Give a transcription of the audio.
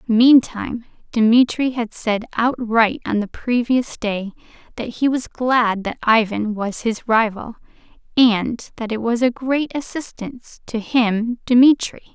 Meantime, Dmitri had said outright on the previous day that he was glad that Ivan was his rival, and that it was a great assistance to him, Dmitri,